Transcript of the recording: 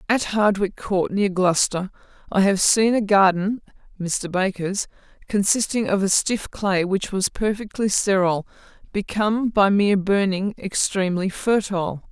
At Hardwick Court near Gloucester, I have seen a garden, Mr. Baker's, consisting of a stiff clay which was perfectly sterile, become by mere burning extremely fertile.